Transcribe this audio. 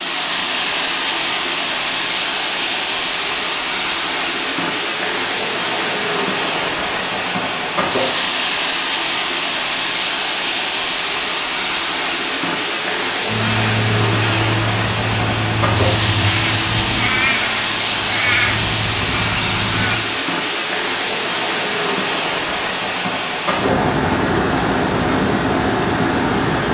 (no speech)